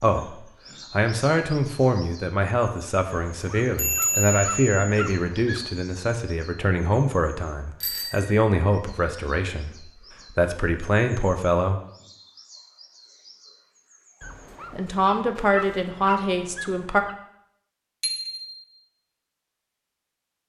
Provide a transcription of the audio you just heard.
Oh, I am sorry to inform you that my health is suffering severely, and that I fear I may be reduced to the necessity of returning home for a time, as the only hope of restoration. That's pretty plain, poor fellow. And Tom departed in hot haste to impart